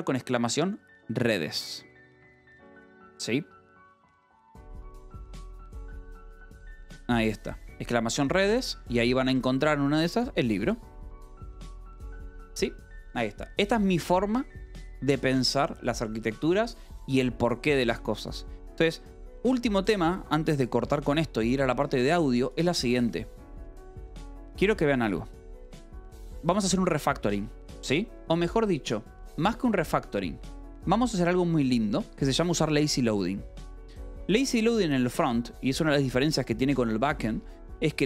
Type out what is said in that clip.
con exclamación redes. ¿Sí? Ahí está. Exclamación redes. Y ahí van a encontrar en una de esas el libro. ¿Sí? Ahí está. Esta es mi forma de pensar las arquitecturas y el porqué de las cosas. Entonces, último tema, antes de cortar con esto y ir a la parte de audio, es la siguiente. Quiero que vean algo. Vamos a hacer un refactoring, ¿sí? O mejor dicho, más que un refactoring, vamos a hacer algo muy lindo que se llama usar lazy loading. Lazy loading en el front, y es una de las diferencias que tiene con el backend, es que